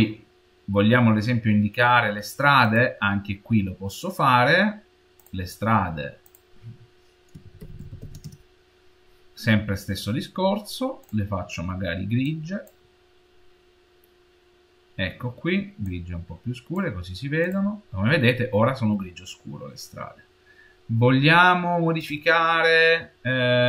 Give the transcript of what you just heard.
vogliamo ad esempio indicare le strade, anche qui lo posso fare, le strade, sempre stesso discorso, le faccio magari grigie, ecco qui, grigie un po' più scure così si vedono, come vedete ora sono grigio scuro le strade. Vogliamo modificare